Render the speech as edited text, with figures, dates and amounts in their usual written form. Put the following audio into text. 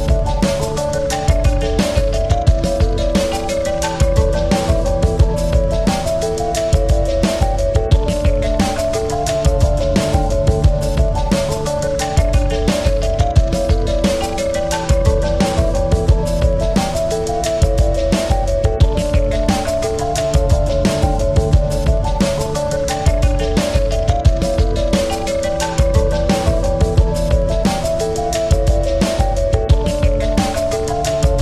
(no speech)